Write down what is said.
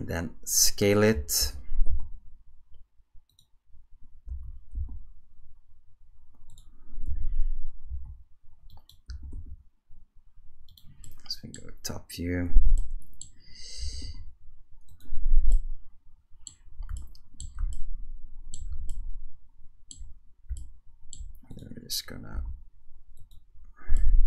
then scale it. So we go top view. Then we're just gonna